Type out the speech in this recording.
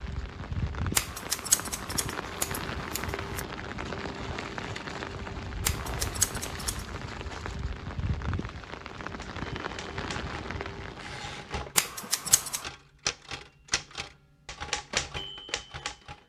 (no speech)